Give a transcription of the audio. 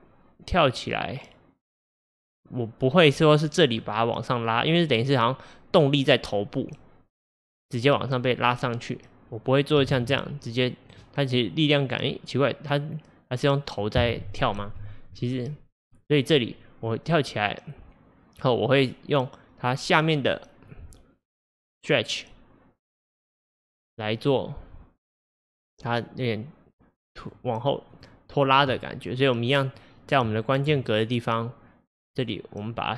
跳起来，我不会说是这里把它往上拉，因为等于是好像动力在头部，直接往上被拉上去。我不会做像这样直接，它其实力量感，奇怪，它是用头在跳吗？其实，所以这里我跳起来后，我会用它下面的 stretch 来做它有点往后拖拉的感觉，所以我们一样在我们的关键格的地方，这里我们把它